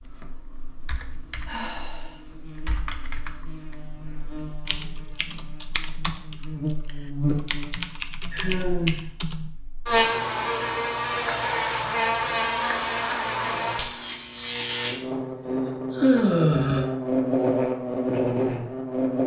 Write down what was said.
(no speech)